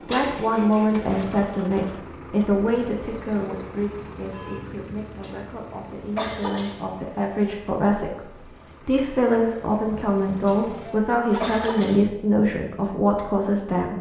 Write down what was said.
Rest one moment and set the next is the way the ticker would read if it could make a record of the inner feelings of the average thoracic. These feelings often come and go without his having the least notion of what causes them.